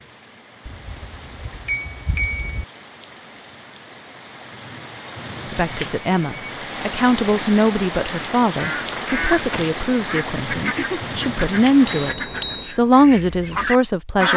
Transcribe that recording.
Suspected that Emma, accountable to nobody but her father, who perfectly approves the acquaintance, should put an end to it, so long as it is a source of pleasure